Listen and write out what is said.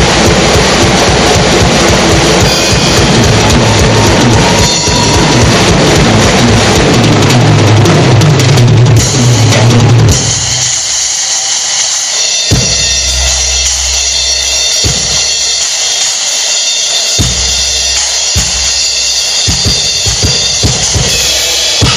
(no speech)